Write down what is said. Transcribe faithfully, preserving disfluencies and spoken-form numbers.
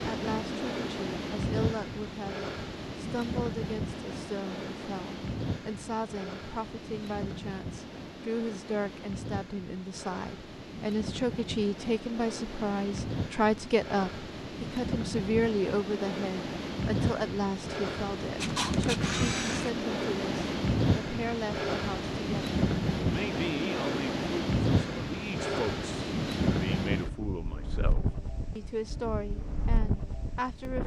At last Chokichi, as ill luck would have it, stumbled against a stone and fell, and Sazin, profiting by the chance, drew his dirk and stabbed him in the side. And as Chokichi, taken by surprise, tried to get up, he cut him severely over the head, until at last he fell dead. Chokichi consented to this, and the pair left the house together. Maybe I'll make food for some of these folks, being made a fool of myself. To his story, and, after